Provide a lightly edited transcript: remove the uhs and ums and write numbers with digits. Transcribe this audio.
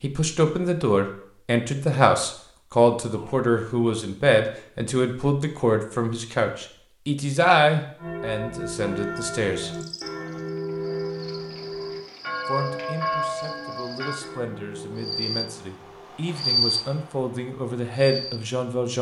He pushed open the door, entered the house, called to the porter who was in bed and who had pulled the cord from his couch, "It is I," and ascended the stairs. Formed imperceptible little splendors amid the immensity. Evening was unfolding over the head of Jean Valjean.